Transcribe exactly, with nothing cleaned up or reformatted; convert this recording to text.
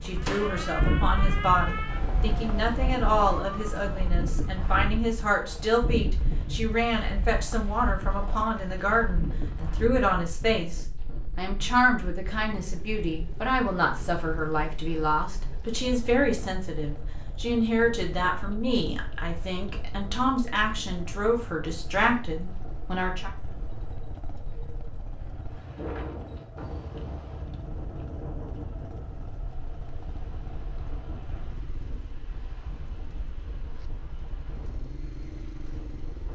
She threw herself upon his body, thinking nothing at all of his ugliness, and finding his heart still beat, she ran and fetched some water from a pond in the garden, and threw it on his face. "I am charmed with the kindness of Beauty, but I will not suffer her life to be lost. But she is very sensitive. She inherited that from me, I think, and Tom's action drove her distracted. When our child